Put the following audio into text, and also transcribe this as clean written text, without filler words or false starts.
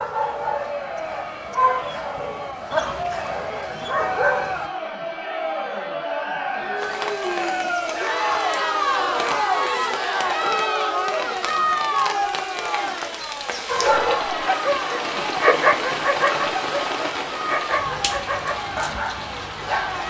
(no speech)